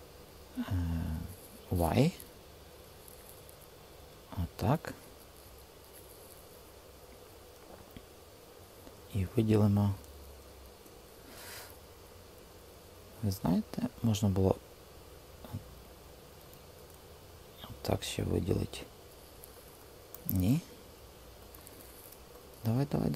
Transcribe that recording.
Y. Отак. І виділимо. Ви знаєте, можна було так ще виділити. Ні. Давай.